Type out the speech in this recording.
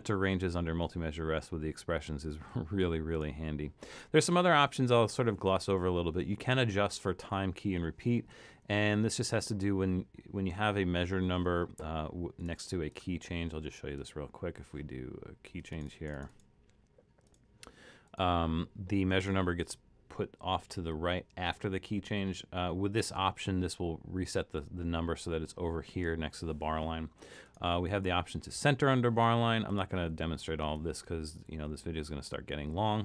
ranges under multi-measure rest with the expressions is really, really handy. There's some other options I'll sort of gloss over a little bit. You can adjust for time, key, and repeat, and this just has to do when you have a measure number next to a key change. I'll just show you this real quick. If we do a key change here, the measure number gets put off to the right after the key change. With this option, this will reset the number so that it's over here next to the bar line. We have the option to center under bar line. I'm not going to demonstrate all of this because this video is going to start getting long.